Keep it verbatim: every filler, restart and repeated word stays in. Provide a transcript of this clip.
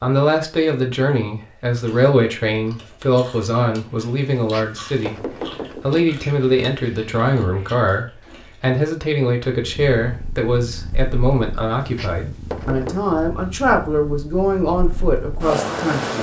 On the last day of the journey, as the railway train Philip was on was leaving a large city, a lady timidly entered the drawing-room car, and hesitatingly took a chair that was at the moment unoccupied. At a time, a traveller was going on foot across the country.